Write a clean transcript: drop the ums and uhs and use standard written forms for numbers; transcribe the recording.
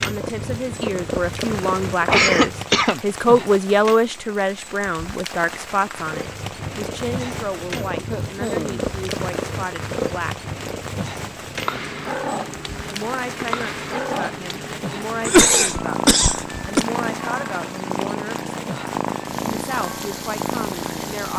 On the tips of his ears were a few long black hairs. His coat was yellowish to reddish-brown, with dark spots on it. His chin and throat were white, and underneath he was white spotted with black. The more I tried not to think about him, the more I did think about him. And the more I thought about him, the more nervous I got. In the south, he was quite common, and there